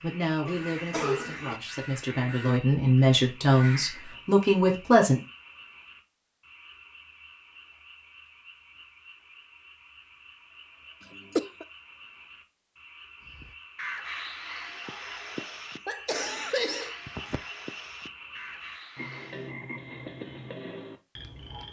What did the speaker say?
But now we live in a constant rush, said Mr. van der Luyden in measured tones, looking with pleasant